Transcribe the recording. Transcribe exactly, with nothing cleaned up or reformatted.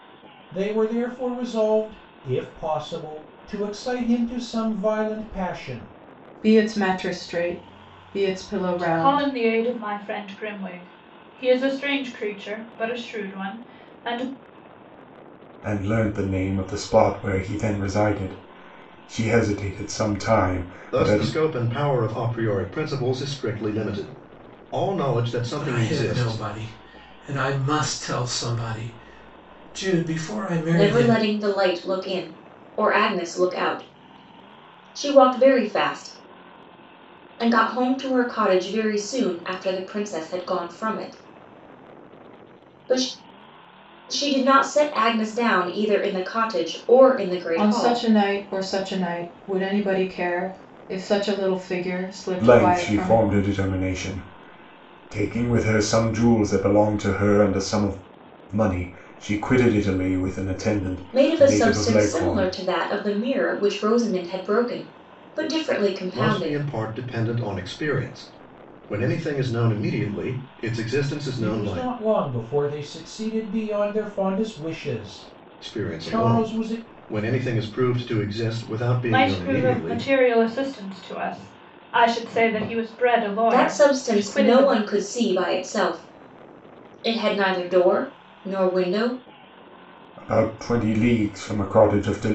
They were therefore resolved, if possible, to excite him to some violent passion. Be its mattress straight, be its pillow round. Call in the aid of my friend Grimwig. He is a strange creature, but a shrewd one, and... and learned the name of the spot where he then resided. She hesitated some time. Thus the scope and power of a priori principles is strictly limited. All knowledge that something I exists... I have nobody, and I must tell somebody. Jude, before I married Never him... letting the light look in, or Agnes look out. She walked very fast, and got home to her cottage very soon after the princess had gone from it. But she, she did not set Agnes down either in the cottage or in the great hall. On such a night or such a night, would anybody care if such a little figure slipped quiet from her? Length she formed a determination. Taking with her some jewels that belonged to her and a sum of money, she quitted Italy with an attendant, made of a substance similar to that of the mirror which Rosamund had broken, but differently compounded. Must be in part dependent on experience. When anything is known immediately, its existence is known by... It was not long before they succeeded beyond their fondest wishes. Experience Charles alone. Was it... When anything is proved to exist without being known immediately... Might prove of material assistance to us. I should say that he was bred a lawyer. That substance no one could see by itself. It had neither door, nor window. About twenty leagues from a cottage of